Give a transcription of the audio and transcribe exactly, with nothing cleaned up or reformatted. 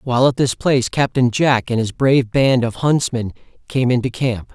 While at this place, Captain Jack and his brave band of huntsmen came into camp.